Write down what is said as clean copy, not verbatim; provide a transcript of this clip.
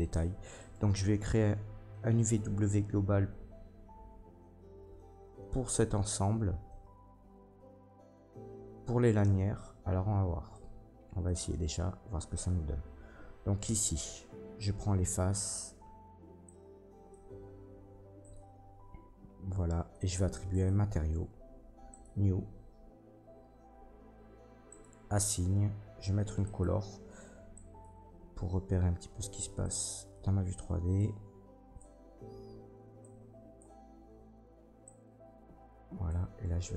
détails. Donc je vais créer un UVW global pour cet ensemble. Pour les lanières, alors on va voir. On va essayer déjà, voir ce que ça nous donne. Donc ici, je prends les faces. Voilà, et je vais attribuer un matériau. New. Assign. Je vais mettre une color pour repérer un petit peu ce qui se passe dans ma vue 3D. Voilà, et là je vais